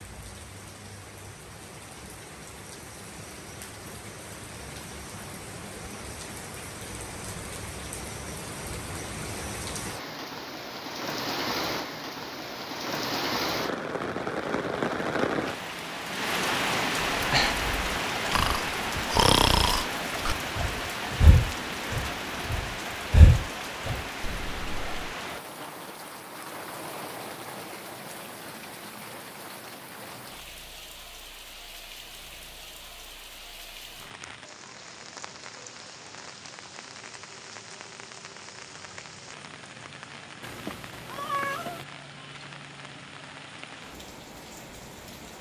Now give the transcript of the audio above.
(no speech)